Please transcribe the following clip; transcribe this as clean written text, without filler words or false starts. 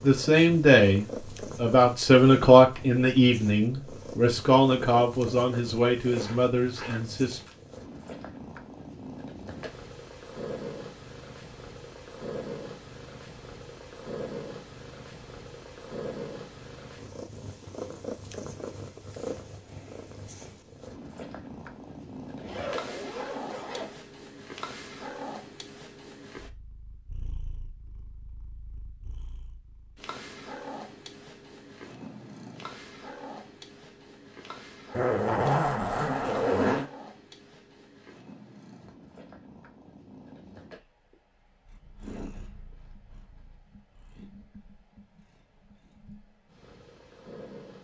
The same day, about 7 o'clock in the evening, Raskolnikov was on his way to his mother's and sister's.